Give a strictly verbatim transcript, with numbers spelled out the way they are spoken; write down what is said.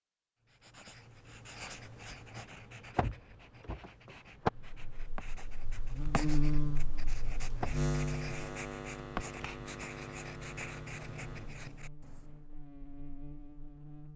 (no speech)